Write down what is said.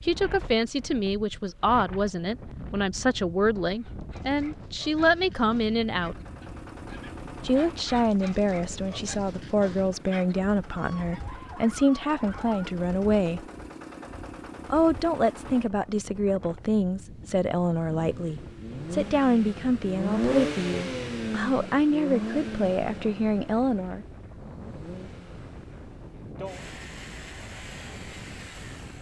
She took a fancy to me, which was odd, wasn't it, when I'm such a wordling, and she let me come in and out. She looked shy and embarrassed when she saw the 4 girls bearing down upon her, and seemed half inclined to run away. "Oh, don't let's think about disagreeable things," said Eleanor lightly. "Sit down and be comfy, and I'll play for you." Oh, I never could play after hearing Eleanor.